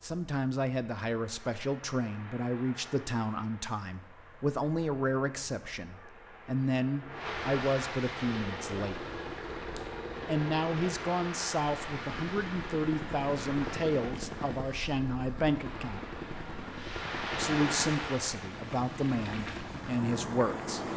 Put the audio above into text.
Sometimes I had to hire a special train, but I reached the town on time, with only a rare exception, and then I was but a few minutes late. And now he's gone south with 130,000 taels of our Shanghai bank account. Absolute simplicity about the man and his words.